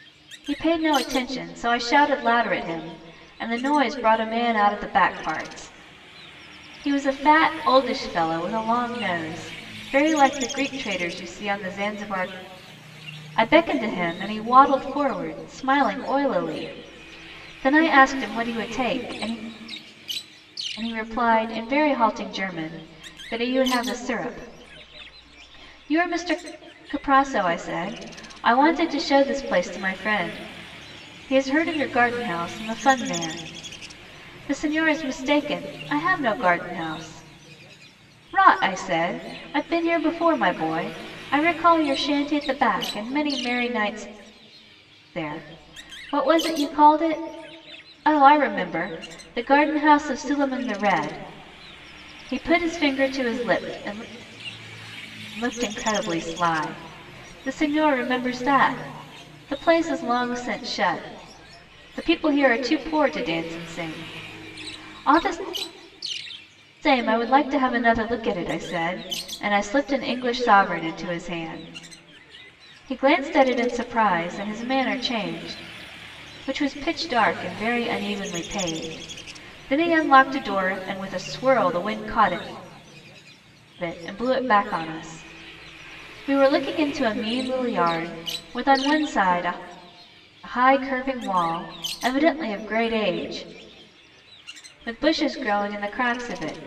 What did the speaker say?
He paid no attention, so I shouted louder at him, and the noise brought a man out of the back parts. He was a fat, oldish fellow with a long nose, very like the Greek traders you see on the Zanzibar. I beckoned to him, and he waddled forward, smiling oilily. Then I asked him what he would take, and he replied, in very halting German, that he would have the syrup. "You are Mr. Caprasso," I said. "I wanted to show this place to my friend. He has heard of your garden house and the fun there." "The Senor is mistaken. I have no garden house." "Rot," I said. "I've been here before, my boy. I recall your shanty at the back and many merry nights there. What was it you called it? Oh, I remember. The garden house of Suleiman the Red." He put his finger to his lip and looked incredibly sly. "The Senor remembers that. The place is long since shut. The people here are too poor to dance and sing." "All the same, I would like to have another look at it," I said, and I slipped an English sovereign into his hand. He glanced at it in surprise, and his manner changed, which was pitch dark and very unevenly paved. Then he unlocked a door, and with a swirl the wind caught it and blew it back on us. We were looking into a mean little yard, with on one side a high curving wall, evidently of great age, with bushes growing in the cracks of it.